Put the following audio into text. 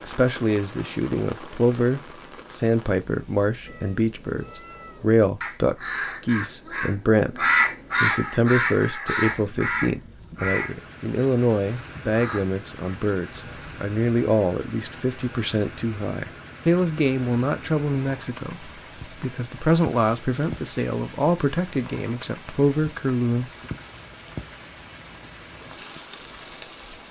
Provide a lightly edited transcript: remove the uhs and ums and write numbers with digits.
especially as the shooting of plover, sandpiper, marsh, and beach birds, rail, duck, geese, and brant from September 1st to April 15th on outrear. In Illinois, bag limits on birds are nearly all at least 50% too high. Sale of game will not trouble New Mexico, because the present laws prevent the sale of all protected game except plover, curlews,